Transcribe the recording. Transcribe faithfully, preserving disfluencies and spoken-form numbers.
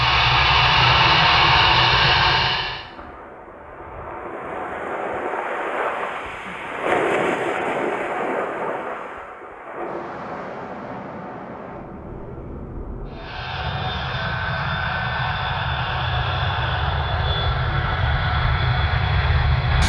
(no speech)